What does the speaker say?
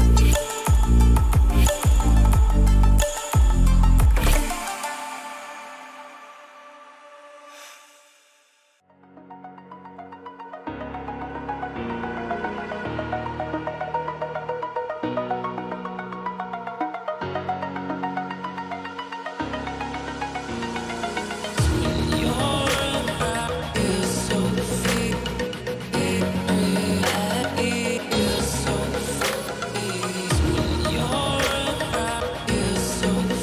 (no speech)